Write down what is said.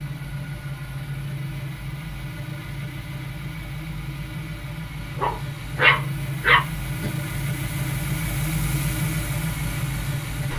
(no speech)